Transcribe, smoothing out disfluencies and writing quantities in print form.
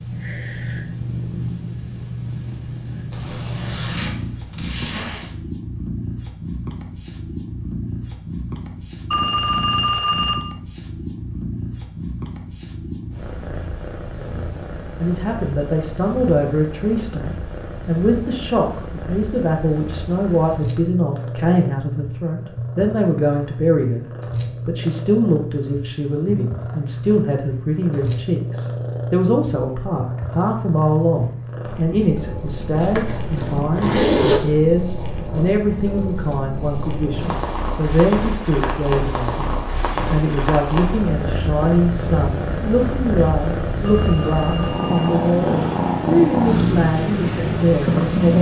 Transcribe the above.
And it happened that they stumbled over a tree stump, and with the shock, the piece of apple which Snow White had bitten off came out of her throat. Then they were going to bury her, but she still looked as if she were living, and still had her pretty red cheeks. There was also a park, half a mile long, and in it were stags, and hinds, and hares, and everything of the kind one could wish for. So there he stood gazing at her, and it was like looking at a shining sun. Looking glass, upon the world, leaving this land is there.